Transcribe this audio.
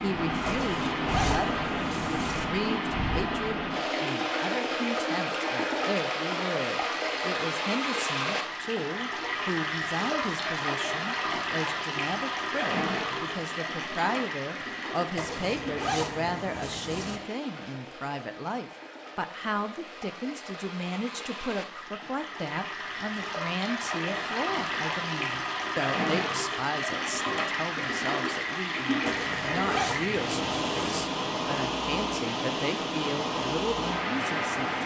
He would rage with blood, with grief, hatred, and utter contempt at every word. It was Henderson, too, who resigned his position as dramatic critic because the proprietor of his paper did rather a shady thing in private life. But how the dickens did you manage to put a crook like that on the Grand Tier floor? I demanded. Well, they despise us. They tell themselves that we are not real scruples, but I fancy that they feel a little uneasy sometimes